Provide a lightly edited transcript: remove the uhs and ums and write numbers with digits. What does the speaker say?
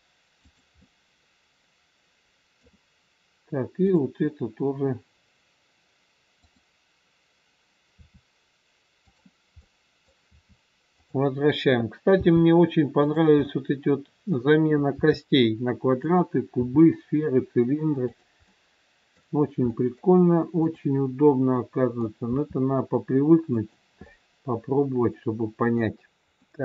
Так, и вот это тоже возвращаем. Кстати, мне очень понравились вот эти вот замена костей на квадраты, кубы, сферы, цилиндры. Очень прикольно, очень удобно оказывается. Но это надо попривыкнуть, попробовать, чтобы понять.